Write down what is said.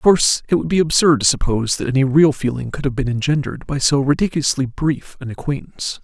Of course, it would be absurd to suppose that any real feeling could have been engendered by so ridiculously brief an acquaintance.